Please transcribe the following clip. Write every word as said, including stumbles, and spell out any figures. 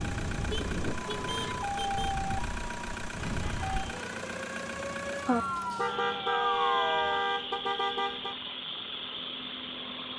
(no speech)